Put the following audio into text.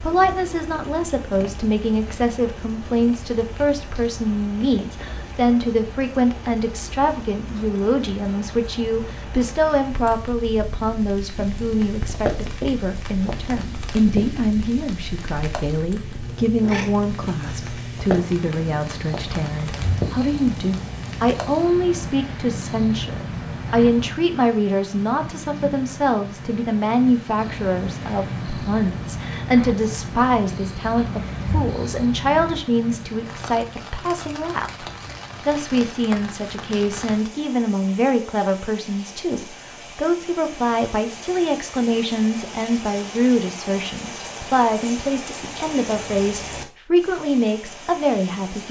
Politeness is not less opposed to making excessive complaints to the first person you meet than to the frequent and extravagant eulogiums which you bestow improperly upon those from whom you expect a favor in return. Indeed, I'm here, she cried gaily, giving a warm clasp to his eagerly outstretched hand. How do you do? I only speak to censure. I entreat my readers not to suffer themselves to be the manufacturers of puns, and to despise this talent of fools and childish means to excite a passing laugh. Thus we see in such a case, and even among very clever persons too, those who reply by silly exclamations and by rude assertions, applied and placed at the end of a phrase, frequently makes a very happy